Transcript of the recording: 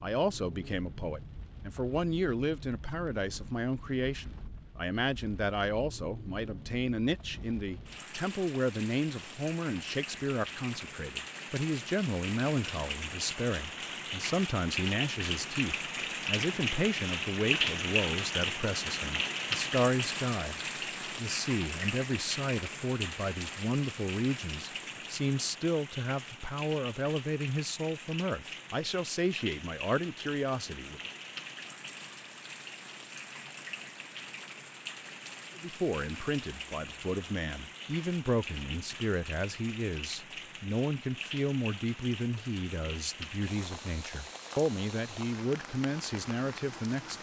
I also became a poet, and for 1 year lived in a paradise of my own creation. I imagined that I also might obtain a niche in the temple where the names of Homer and Shakespeare are consecrated. But he is generally melancholy and despairing, and sometimes he gnashes his teeth, as if impatient of the weight of woes that oppresses him. The starry sky, the sea, and every sight afforded by these wonderful regions seems still to have the power of elevating his soul from earth. I shall satiate my ardent curiosity before imprinted by the foot of man. Even broken in spirit as he is, no one can feel more deeply than he does the beauties of nature. He told me that he would commence his narrative the next